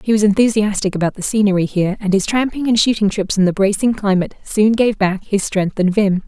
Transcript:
He was enthusiastic about the scenery here, and his tramping and shooting trips in the bracing climate soon gave back his strength and vim.